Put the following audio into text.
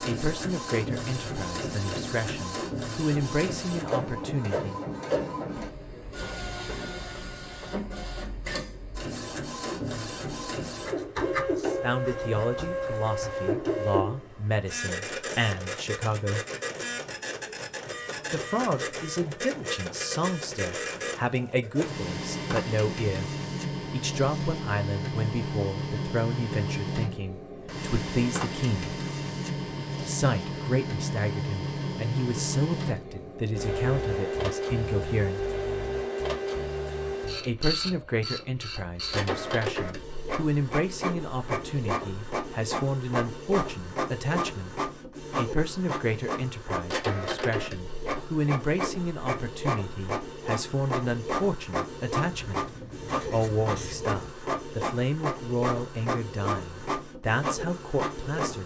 a person of greater enterprise than discretion, who in embracing an opportunity founded theology, philosophy, law, medicine, and Chicago. The frog is a diligent songster, having a good voice but no ear. Each dropped one island when before the throne he ventured, thinking 'twould please the king. The sight greatly staggered him, and he was so affected that his account of it was incoherent. A person of greater enterprise than discretion, who in embracing an opportunity has formed an unfortunate attachment. A person of greater enterprise than discretion, who in embracing an opportunity has formed an unfortunate attachment. All war was stopped, the flame of royal anger dying. That's how court plaster